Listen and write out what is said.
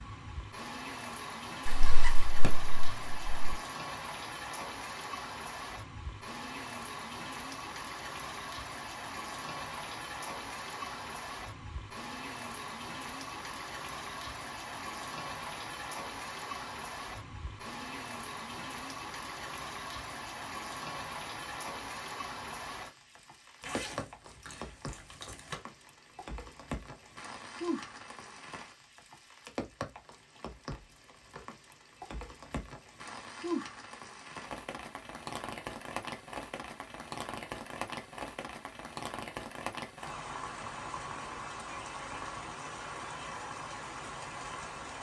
(no speech)